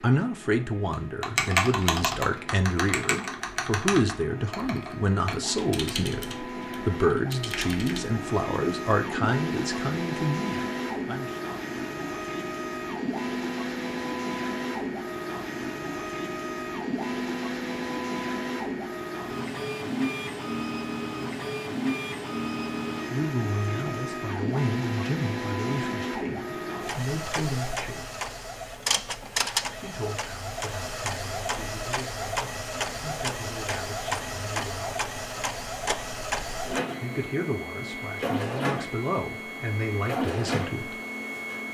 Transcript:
I'm not afraid to wander in woodlands dark and drear, for who is there to harm me when not a soul is near? The birds, the trees, and flowers are kind as kind can be. You could hear the water splashing in the rocks below, and they liked to listen to it.